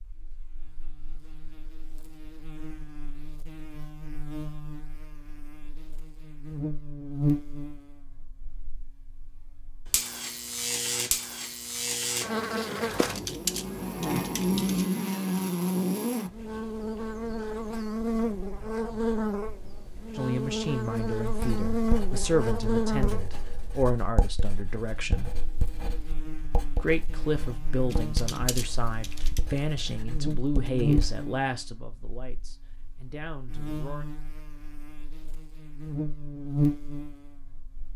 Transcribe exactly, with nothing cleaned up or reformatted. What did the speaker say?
Only a machine minder and feeder, a servant and attendant, or an artist under direction. Great cliff of buildings on either side, vanishing into blue haze at last above the lights, and down to the roaring